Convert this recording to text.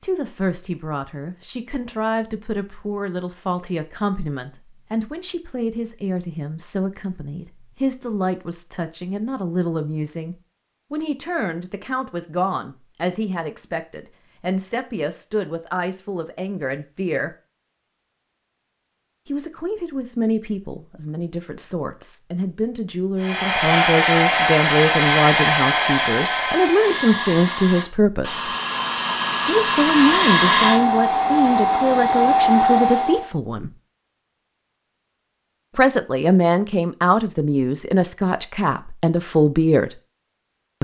To the first he brought her she contrived to put a poor little faulty accompaniment, and when she played his air to him so accompanied, his delight was touching and not a little amusing. When he turned the Count was gone, as he had expected, and Sepia stood with eyes full of anger and fear. He was acquainted with many people of many different sorts, and had been to jewelers and pawnbrokers, gamblers and lodging-house keepers, and had learned some things to his purpose. He was so alarmed to find what seemed a clear recollection prove a deceitful one. Presently a man came out of the mews in a Scotch cap and a full beard.